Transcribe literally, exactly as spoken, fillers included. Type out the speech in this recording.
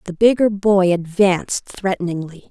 The bigger boy advanced threateningly.